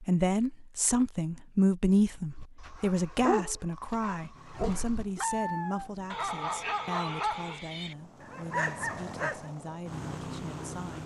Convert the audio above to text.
And then something moved beneath them. There was a gasp and a cry, and somebody said in muffled accents, sound which caused Diana, with a speechless anxiety in the kitchen outside,